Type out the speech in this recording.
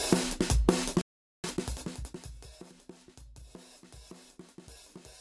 (no speech)